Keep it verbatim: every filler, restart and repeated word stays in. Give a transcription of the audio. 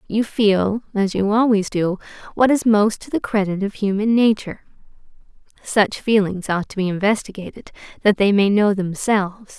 You feel, as you always do, what is most to the credit of human nature. Such feelings ought to be investigated, that they may know themselves.